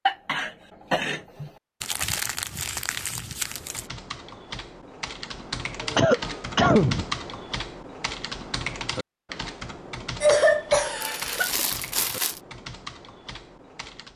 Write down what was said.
(no speech)